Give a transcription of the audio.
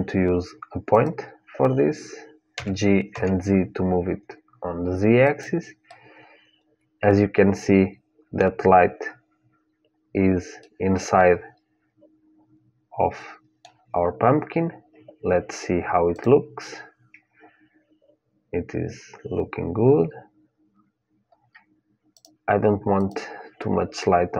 to use a point for this, G and Z to move it on the Z-axis. As you can see, that light is inside of our pumpkin. Let's see how it looks. It is looking good. I don't want too much light